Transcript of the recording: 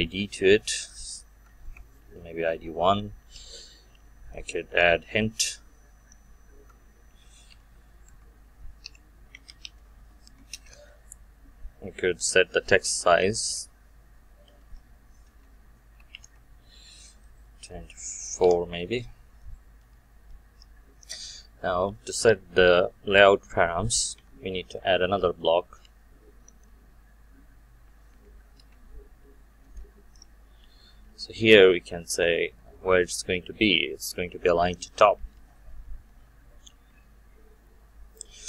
ID to it, maybe ID 1. I could add hint. I could set the text size 24 maybe. Now to set the layout params, we need to add another block. So here we can say where it's going to be. It's going to be aligned to top.